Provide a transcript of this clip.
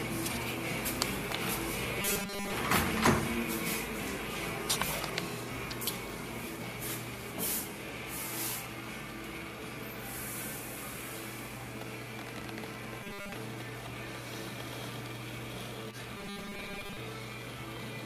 (no speech)